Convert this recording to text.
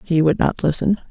He would not listen.